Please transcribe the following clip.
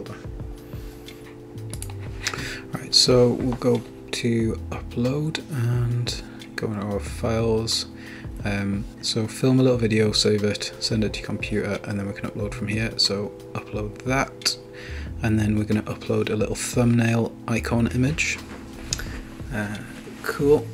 Right, so we'll go to upload and go into our files. So film a little video, save it, send it to your computer, and then we can upload from here. So upload that, and then we're going to upload a little thumbnail icon image. Cool.